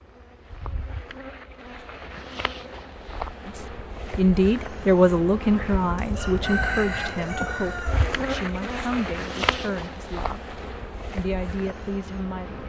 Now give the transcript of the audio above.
Indeed, there was a look in her eyes which encouraged him to hope that she might some day return his love, and the idea pleased him mightily.